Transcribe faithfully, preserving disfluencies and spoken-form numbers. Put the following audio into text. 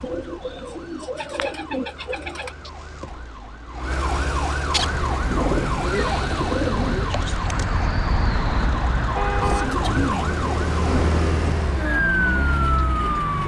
(no speech)